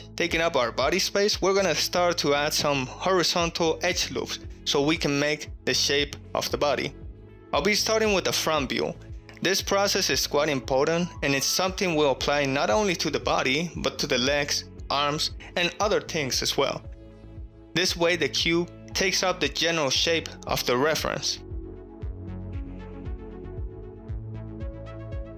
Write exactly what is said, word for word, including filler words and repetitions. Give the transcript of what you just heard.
taking up our body space, we're gonna start to add some horizontal edge loops so we can make the shape of the body. I'll be starting with the front view. This process is quite important, and it's something we'll apply not only to the body, but to the legs, arms, and other things as well. This way the cube takes up the general shape of the reference.